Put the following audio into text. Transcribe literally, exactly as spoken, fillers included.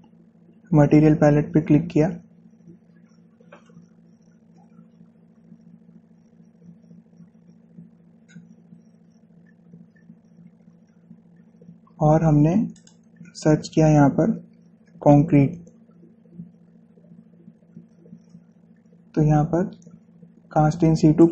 Material palette पे click किया, और हमने सर्च किया यहाँ पर कंक्रीट। तो यहाँ पर कास्ट इन सीटू